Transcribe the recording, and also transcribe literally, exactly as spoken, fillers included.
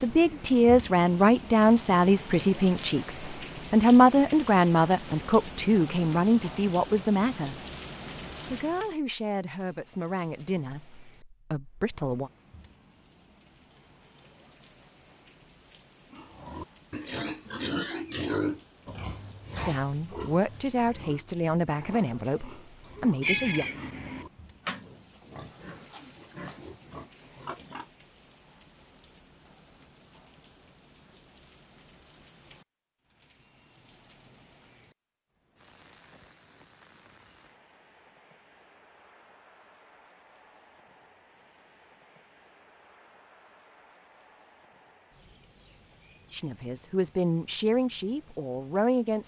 The big tears ran right down Sally's pretty pink cheeks, and her mother and grandmother and cook too came running to see what was the matter. The girl who shared Herbert's meringue at dinner, a brittle one, down, worked it out hastily on the back of an envelope, and made it a yuck. Of his who has been shearing sheep or rowing against